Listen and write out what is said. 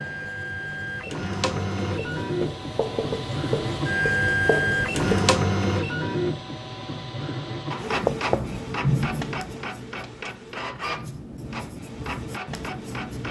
(no speech)